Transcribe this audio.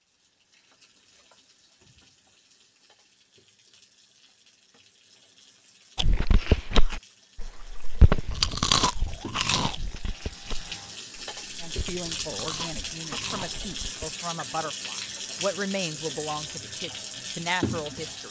And feeling for organic units from a seed or from a butterfly. What remains will belong to natural history.